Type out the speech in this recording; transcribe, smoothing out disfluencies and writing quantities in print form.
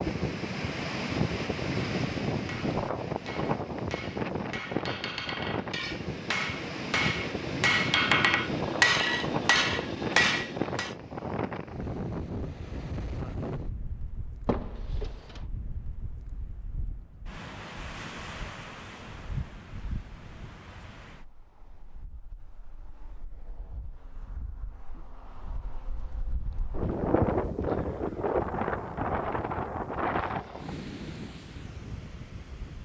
(no speech)